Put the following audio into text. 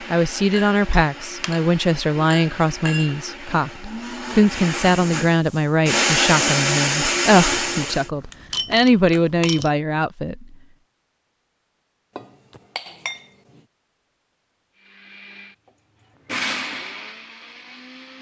I was seated on our packs, my Winchester lying across my knees, cocked. Coonskin sat on the ground at my right, his shotgun in hand. "Oh," he chuckled. "Anybody would know you by your outfit."